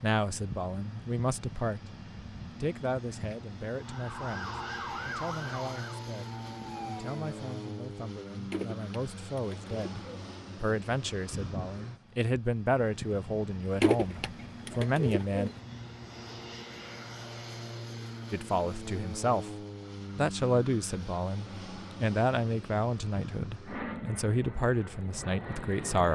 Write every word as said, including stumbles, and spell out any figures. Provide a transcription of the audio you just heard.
Now, said Balin, we must depart. Take thou this head and bear it to my friends, and tell them how I have sped, and tell my friends in Northumberland that my most foe is dead. Peradventure, said Balin, it had been better to have holden you at home, for many a man it falleth to himself. That shall I do, said Balin, and that I make vow unto knighthood. And so he departed from this knight with great sorrow.